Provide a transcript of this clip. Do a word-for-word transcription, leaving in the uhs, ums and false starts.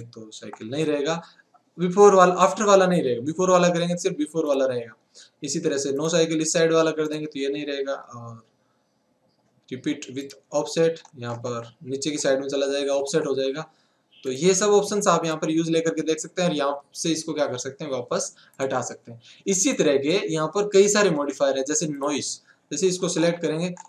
तो साइकिल नहीं रहेगा, बिफोर वाला आफ्टर वाला नहीं रहेगा, बिफोर वाला करेंगे तो सिर्फ बिफोर वाला रहेगा। इसी तरह से नो साइकिल इस साइड वाला कर देंगे तो ये नहीं रहेगा, और रिपीट विथ ऑफसेट यहाँ पर नीचे की साइड में चला जाएगा, ऑफसेट हो जाएगा। तो ये सब ऑप्शंस आप यहाँ पर यूज लेकर के देख सकते हैं और यहाँ से इसको क्या कर सकते हैं, वापस हटा सकते हैं। इसी तरह के यहाँ पर कई सारे मॉडिफायर है, जैसे नॉइस, जैसे इसको सिलेक्ट करेंगे